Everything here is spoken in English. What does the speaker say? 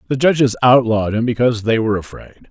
The judges outlawed him because they were afraid.